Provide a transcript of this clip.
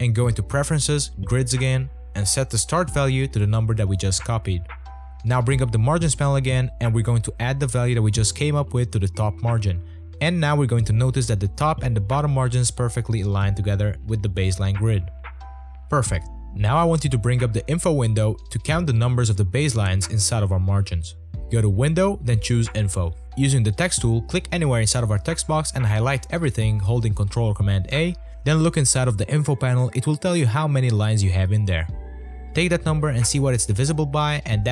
and go into Preferences, Grids again, and set the start value to the number that we just copied. Now bring up the Margins panel again, and we're going to add the value that we just came up with to the top margin. And now we're going to notice that the top and the bottom margins perfectly align together with the baseline grid. Perfect. Now I want you to bring up the info window to count the numbers of the baselines inside of our margins. Go to Window, then choose Info. Using the text tool, click anywhere inside of our text box and highlight everything holding Ctrl or Command A. Then look inside of the info panel, it will tell you how many lines you have in there. Take that number and see what it's divisible by, and